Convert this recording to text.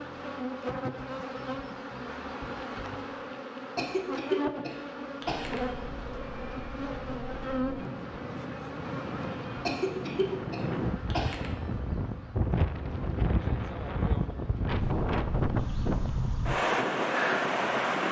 (no speech)